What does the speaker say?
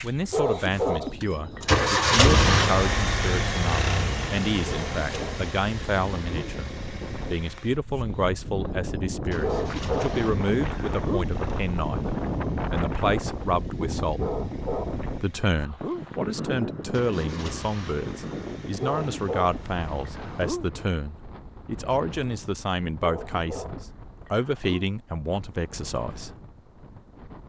When this sort of bantam is pure, it yields encouraging spirit to none, and is, in fact, a game fowl in miniature. Being as beautiful and graceful as it is spirited, it should be removed with the point of a penknife, and the place rubbed with salt. The tern, what is termed turling with songbirds, is known as regard fowls as the tern. Its origin is the same in both cases: overfeeding and want of exercise.